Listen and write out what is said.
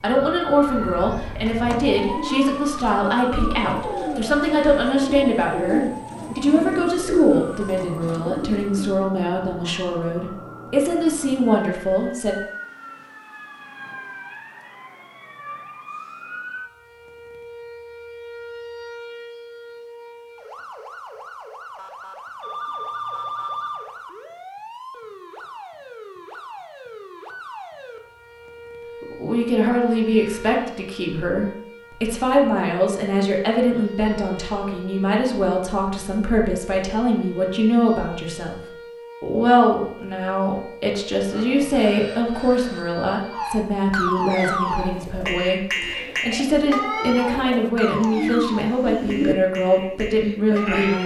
I don't want an orphan girl, and if I did, she isn't the style I'd pick out. There's something I don't understand about her. Did you ever go to school? Demanded Marilla, turning sorrel mound on the shore road. Isn't the sea wonderful? Said We could hardly be expected to keep her. It's 5 miles, and as you're evidently bent on talking, you might as well talk to some purpose by telling me what you know about yourself. Well, now, it's just as you say, of course, Marilla, said Matthew, rising and putting his pipe away. And she said it in a kind of way to whom you feel she might hope I'd be a better girl, but didn't really believe